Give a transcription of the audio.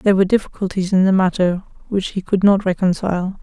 There were difficulties in the matter which he could not reconcile.